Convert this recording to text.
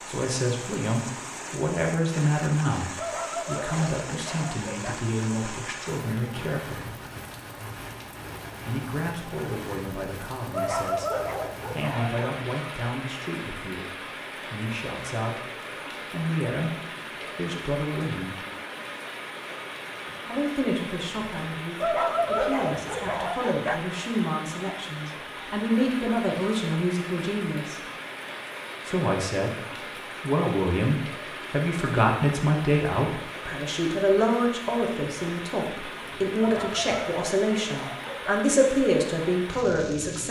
So it says, William, whatever is the matter now? You cannot represent to me to be a most extraordinary character. And he grabs hold of William by the collar and says, and if I don't walk down the street with you. And he shouts out, Henrietta, here's Brother William. Having finished with his shop allergy, the pianists have to follow it with Schumann's selections, and we meet with another original musical genius. So I said, well, William, have you forgotten it's my day out? Parachute had a large orifice in the top in order to check the oscillation, and this appears to have been tolerably successful.